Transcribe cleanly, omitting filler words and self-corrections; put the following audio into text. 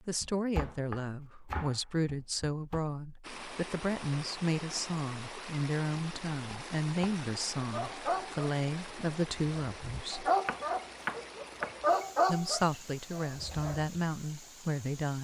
The story of their love was bruited so abroad that the Bretons made a song in their own tongue and named this song The Lay of the Two Lovers. Them softly to rest on that mountain where they died.